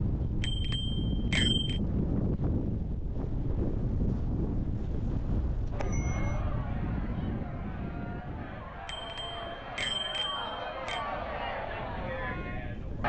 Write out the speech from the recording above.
(no speech)